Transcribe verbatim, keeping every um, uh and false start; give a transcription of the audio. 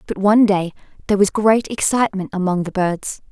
But one day there was great excitement among the birds.